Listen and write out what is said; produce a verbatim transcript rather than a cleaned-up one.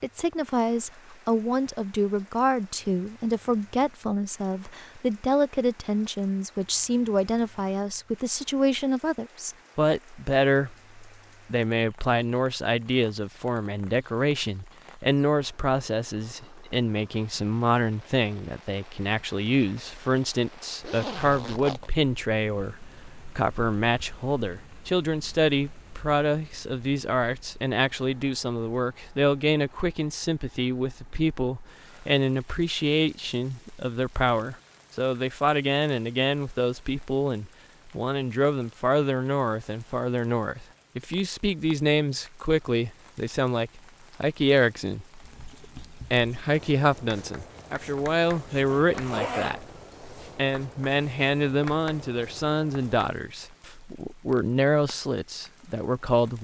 It signifies a want of due regard to and a forgetfulness of the delicate attentions which seem to identify us with the situation of others. But better, they may apply Norse ideas of form and decoration and Norse processes in making some modern thing that they can actually use. For instance, a carved wood pin tray or copper match holder. Children study products of these arts and actually do some of the work. They'll gain a quickened sympathy with the people and an appreciation of their power. So they fought again and again with those people and won and drove them farther north and farther north. If you speak these names quickly, they sound like Heike Eriksson and Heike Hofdunsen. After a while, they were written like that, and men handed them on to their sons and daughters. W- were narrow slits that were called